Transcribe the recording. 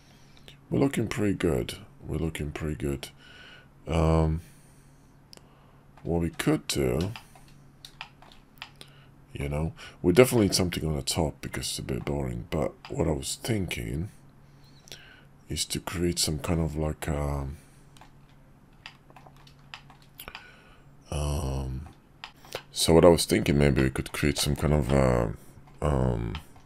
We're looking pretty good. We're looking pretty good. What we could do, you know, we definitely need something on the top because it's a bit boring. But what I was thinking is to create some kind of like so what I was thinking, maybe we could create some kind of